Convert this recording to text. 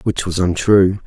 which was untrue.